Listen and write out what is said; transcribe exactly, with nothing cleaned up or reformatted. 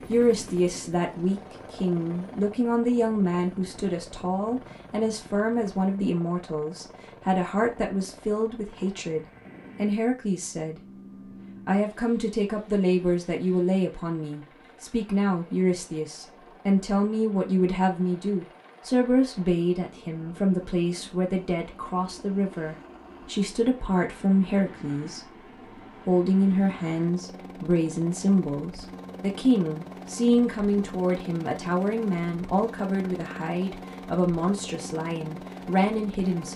Eurystheus, that weak king, looking on the young man who stood as tall and as firm as one of the immortals, had a heart that was filled with hatred. And Heracles said, I have come to take up the labors that you will lay upon me. Speak now, Eurystheus, and tell me what you would have me do. Cerberus bayed at him from the place where the dead crossed the river. She stood apart from Heracles, holding in her hands brazen symbols. The king, seeing coming toward him a towering man all covered with the hide of a monstrous lion, ran and hid himself.